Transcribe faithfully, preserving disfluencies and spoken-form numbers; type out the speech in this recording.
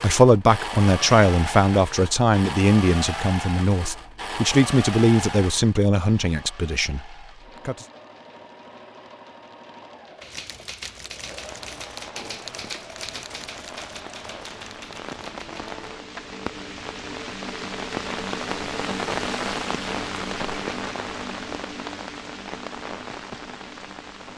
I followed back on their trail and found after a time that the Indians had come from the north, which leads me to believe that they were simply on a hunting expedition. Cut